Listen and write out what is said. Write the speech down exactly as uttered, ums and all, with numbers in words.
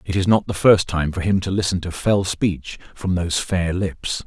It is not the first time for him to listen to fell speech from those fair lips.